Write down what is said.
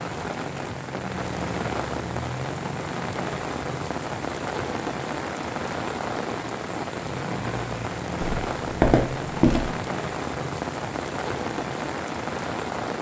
(no speech)